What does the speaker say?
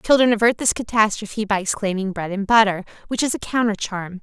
Children avert this catastrophe by exclaiming bread and butter, which is a counter-charm.